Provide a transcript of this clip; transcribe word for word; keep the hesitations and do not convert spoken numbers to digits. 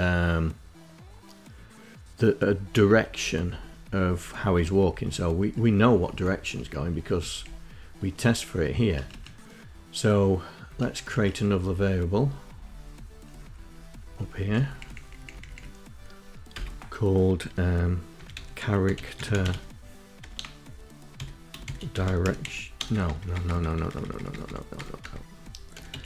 um, the a direction of how he's walking. So we, we know what direction he's going because we test for it here. So let's create another variable up here called um, character direction. No, no, no, no, no, no, no, no, no, no, no, no.